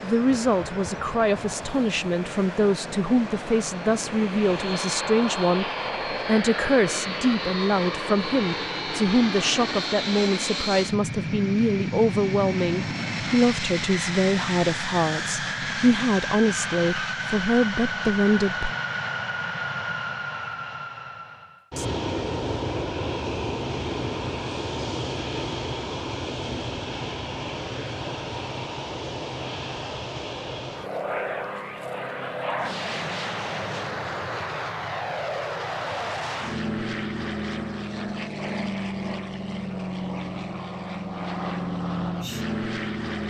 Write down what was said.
The result was a cry of astonishment from those to whom the face thus revealed was a strange one, and a curse deep and loud from him to whom the shock of that moment's surprise must have been nearly overwhelming. He loved her to his very heart of hearts. He had, honestly, for her but the rendered